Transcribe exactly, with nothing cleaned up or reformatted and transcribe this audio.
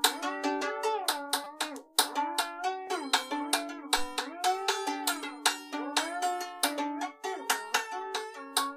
(no speech)